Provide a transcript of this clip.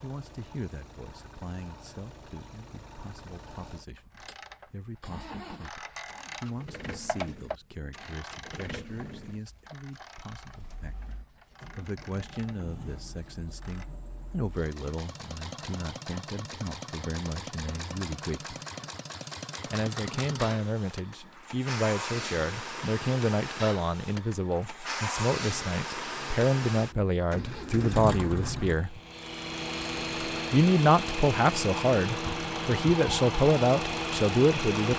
He wants to hear that voice applying itself to every possible proposition, every possible purpose. He wants to see those characteristic gestures against every possible background. Of the question of the sex instinct, I know very little. I do not think that it counts for very much in a really great country. And as they came by an hermitage, even by a churchyard, there came the knight Balan invisible, and smote this knight, Perin de Montbeliard, through the body with a spear. You need not pull half so hard, for he that shall pull it out shall do it with